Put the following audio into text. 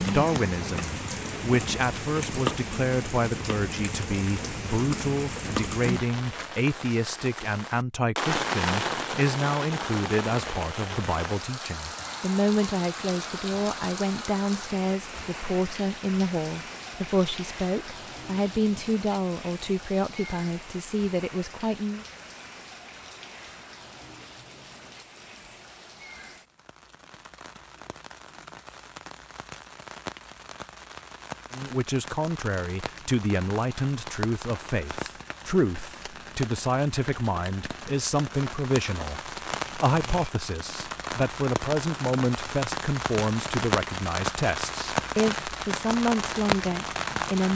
Darwinism, which at first was declared by the clergy to be brutal, degrading, atheistic, and anti-Christian, is now included as part of the Bible teaching. The moment I had closed the door, I went downstairs to the porter in the hall. Before she spoke, I had been too dull or too preoccupied to see that it was quite which is contrary to the enlightened truth of faith. Truth, to the scientific mind, is something provisional, a hypothesis that for the present moment best conforms to the recognized tests. If, for some months longer, in a